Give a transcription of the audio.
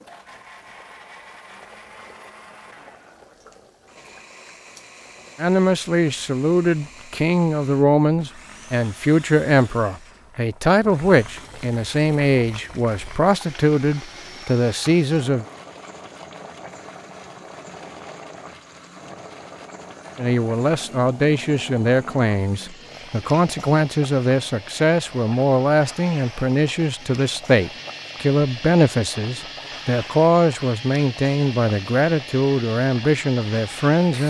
Unanimously saluted King of the Romans and future Emperor, a title which, in the same age, was prostituted to the Caesars of they were less audacious in their claims. The consequences of their success were more lasting and pernicious to the state. Killer benefices, their cause was maintained by the gratitude or ambition of their friends and